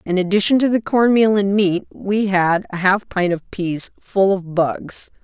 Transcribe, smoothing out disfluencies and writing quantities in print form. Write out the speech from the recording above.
In addition to the cornmeal and meat, we had a half pint of peas full of bugs.